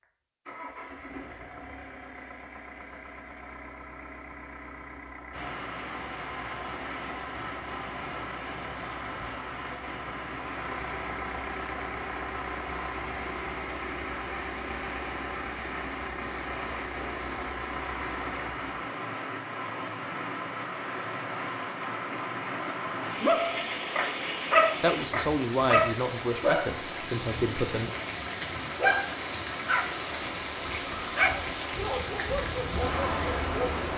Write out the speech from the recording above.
That was solely why he's not his worst weapon, since I've been put in.